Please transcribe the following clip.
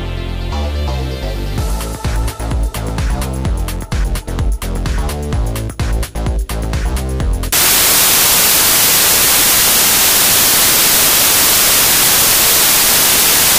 (no speech)